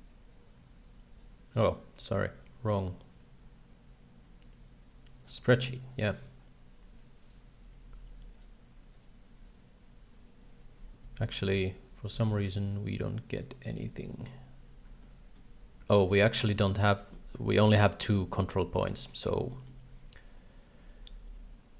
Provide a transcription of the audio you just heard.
Oh, sorry, wrong spreadsheet. Yeah. Actually, for some reason we don't get anything. Oh, we actually don't have, we only have 2 control points. So